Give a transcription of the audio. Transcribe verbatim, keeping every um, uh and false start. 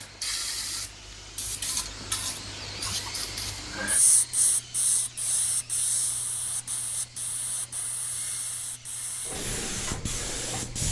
(no speech)